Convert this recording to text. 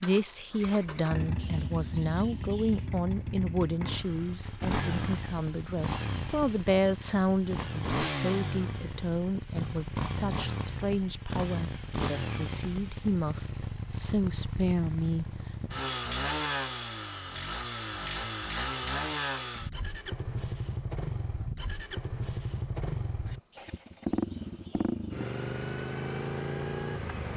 This he had done, and was now going on in wooden shoes and in his humble dress, while the bells sounded with so deep a tone and with such strange power that proceed he must, so spare me.